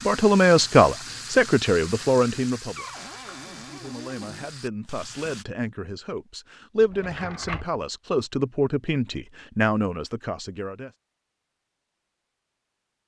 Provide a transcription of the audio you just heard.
Bartolomeo Scala, secretary of the Florentine Republic, whom Melema had been thus led to anchor his hopes, lived in a handsome palace close to the Porta Pinti, now known as the Casa Gherardeschi.